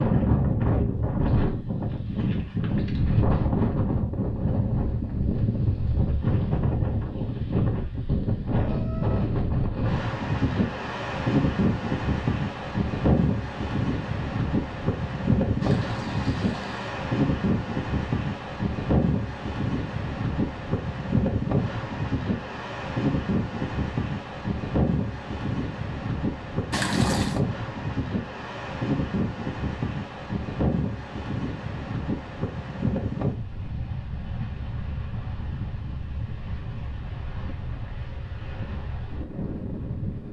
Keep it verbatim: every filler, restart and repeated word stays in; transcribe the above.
(no speech)